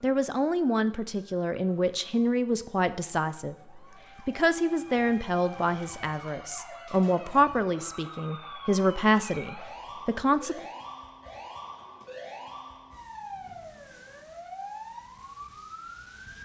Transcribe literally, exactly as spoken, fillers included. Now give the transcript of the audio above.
There was only one particular in which Henry was quite decisive, because he was there impelled by his avarice, or more properly speaking, his rapacity. The consequence